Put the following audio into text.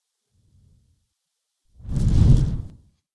(no speech)